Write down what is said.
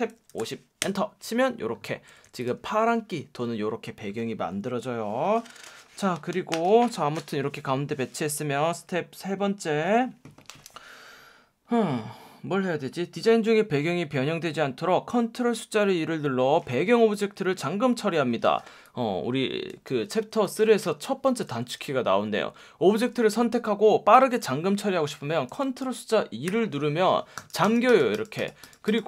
탭 50 엔터 치면 요렇게 지금 파란기 도는 요렇게 배경이 만들어져요. 자, 그리고 자 아무튼 이렇게 가운데 배치했으면 스텝 3번째 뭘 해야 되지? 디자인 중에 배경이 변형되지 않도록 컨트롤 숫자를 2를 눌러 배경 오브젝트를 잠금 처리합니다. 우리 그 챕터 3에서 첫 번째 단축키가 나오네요. 오브젝트를 선택하고 빠르게 잠금 처리하고 싶으면 컨트롤 숫자 2를 누르면 잠겨요, 이렇게. 그리고